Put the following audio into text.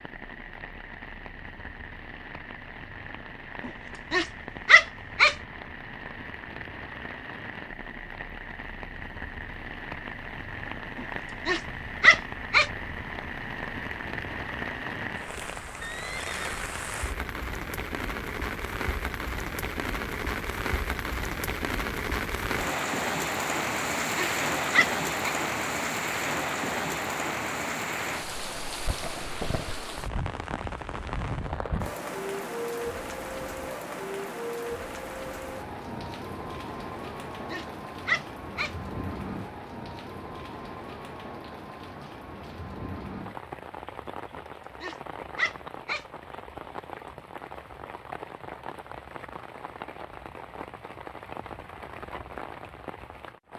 (no speech)